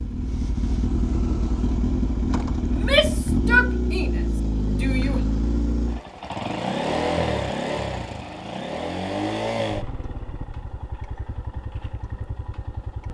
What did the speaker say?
Mr. Penis, do you...